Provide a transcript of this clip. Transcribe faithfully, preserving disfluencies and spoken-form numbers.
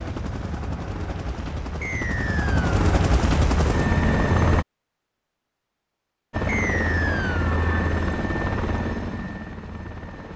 (no speech)